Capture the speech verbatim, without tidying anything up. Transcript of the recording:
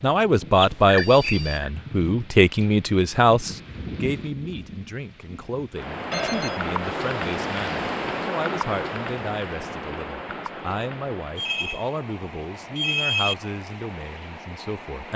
Now I was bought by a wealthy man, who, taking me to his house, gave me meat and drink and clothing, and treated me in the friendliest manner. So I was heartened, and I rested a little, I and my wife, with all our movables, leaving our houses and domains, and so forth.